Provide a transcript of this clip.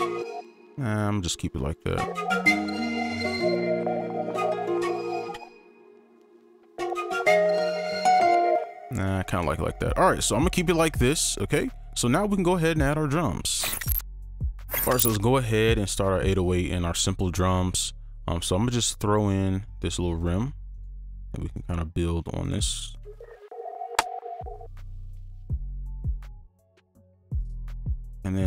I'm just keep it like that. I kind of like that. All right, so I'm gonna keep it like this. Okay, so now we can go ahead and add our drums. First, let's go ahead and start our 808 and our simple drums. So I'm gonna just throw in this little rim, and we can kind of build on this. And then